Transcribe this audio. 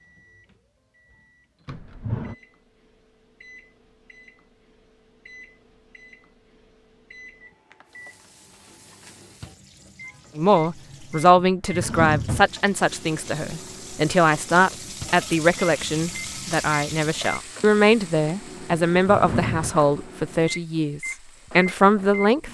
More, resolving to describe such and such things to her, until I start at the recollection that I never shall. He remained there as a member of the household for 30 years, and from the length